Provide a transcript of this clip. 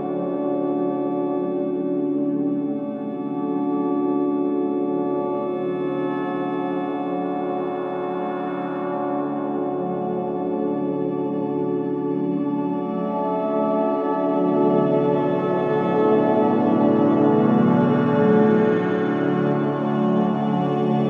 (no speech)